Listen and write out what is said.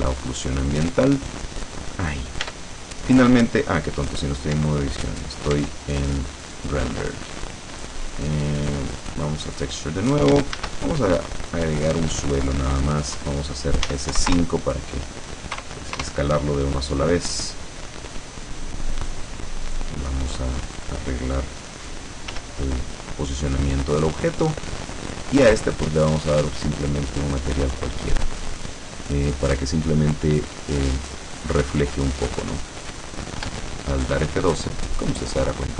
la oclusión ambiental. Ay, finalmente, qué tonto, si no estoy en modo edición, estoy en render. Vamos a texture de nuevo, vamos a agregar un suelo nada más, vamos a hacer S5 para que escalarlo de una sola vez. Vamos a arreglar el posicionamiento del objeto y a este pues le vamos a dar simplemente un material cualquiera para que simplemente refleje un poco, ¿no? Al dar F12, como usted se dará cuenta,